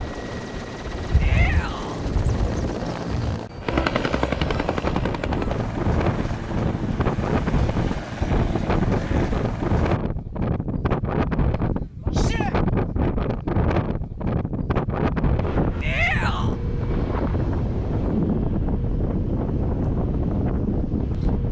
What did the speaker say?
(no speech)